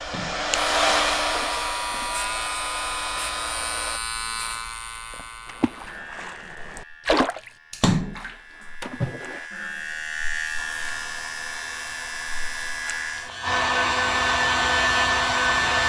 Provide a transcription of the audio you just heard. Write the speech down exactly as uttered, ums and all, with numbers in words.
(no speech)